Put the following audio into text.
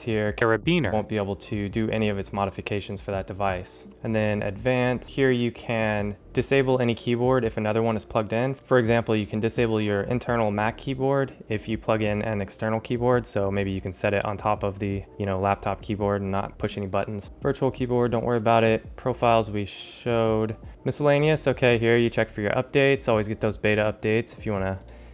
Here, carabiner won't be able to do any of its modifications for that device. And then advanced, here you can disable any keyboard if another one is plugged in. For example, you can disable your internal Mac keyboard if you plug in an external keyboard. So maybe you can set it on top of the, laptop keyboard and not push any buttons. Virtual keyboard, don't worry about it. Profiles we showed. Miscellaneous, okay, here you check for your updates. Always get those beta updates if you want to